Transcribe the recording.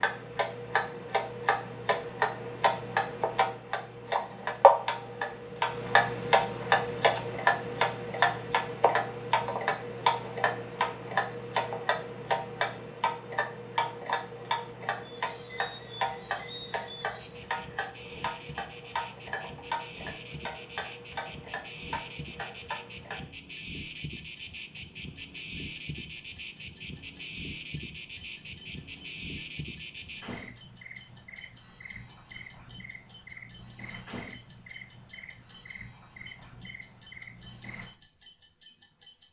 (no speech)